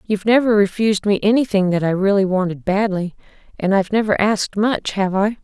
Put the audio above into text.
You've never refused me anything that I really wanted badly, and I've never asked much, have I?